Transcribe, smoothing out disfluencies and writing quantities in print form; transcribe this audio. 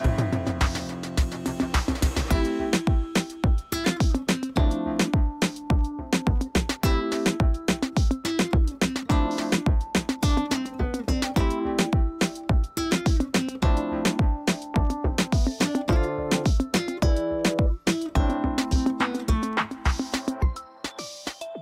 (no speech)